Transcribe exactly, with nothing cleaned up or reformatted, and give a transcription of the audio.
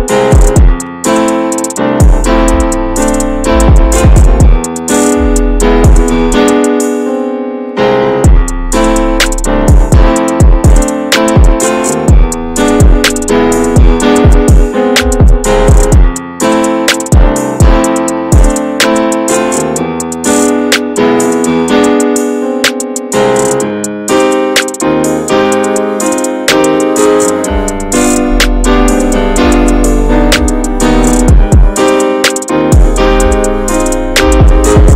(no speech)